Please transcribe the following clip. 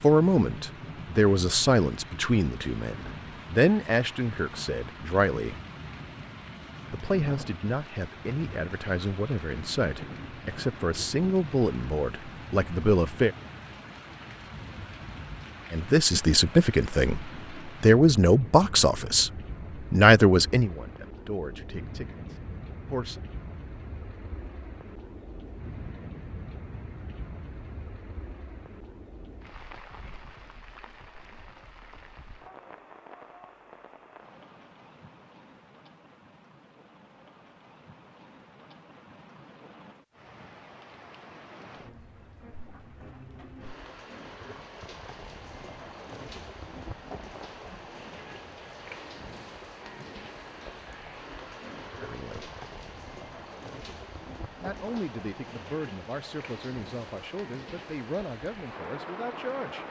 For a moment, there was a silence between the two men. Then Ashton-Kirk said, dryly, "The Playhouse did not have any advertising whatever in sight, except for a single bulletin board, like the bill of fare. And this is the significant thing. There was no box office. Neither was anyone at the door to take tickets. Not only do they take the burden of our surplus earnings off our shoulders, but they run our government for us without charge.